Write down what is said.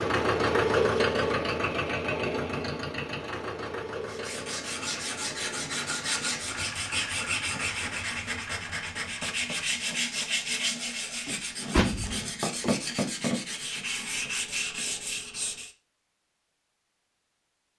(no speech)